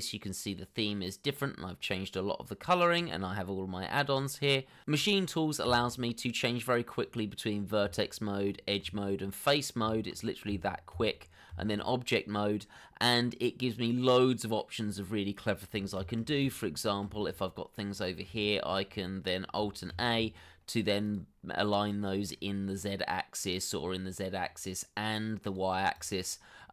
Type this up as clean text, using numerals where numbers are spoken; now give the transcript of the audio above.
You can see the theme is different and I've changed a lot of the colouring and I have all of my add-ons here. Machine Tools allows me to change very quickly between vertex mode, edge mode and face mode. It's literally that quick. And then object mode, and it gives me loads of options of really clever things I can do. For example, if I've got things over here, I can then Alt and A to then align those in the Z axis or in the Z axis and the Y axis.